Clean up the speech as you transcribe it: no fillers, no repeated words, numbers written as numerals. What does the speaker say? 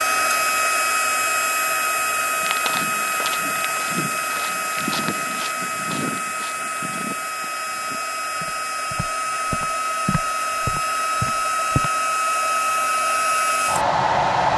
(no speech)